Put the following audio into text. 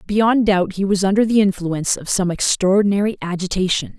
Beyond doubt, he was under the influence of some extraordinary agitation.